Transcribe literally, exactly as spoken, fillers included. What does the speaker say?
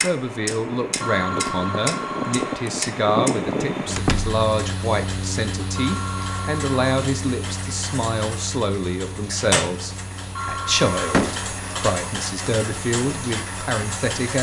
D'Urberville looked round upon her, nipped his cigar with the tips of his large white centre teeth, and allowed his lips to smile slowly of themselves. "A child!" cried Missus Durbeyfield with parenthetic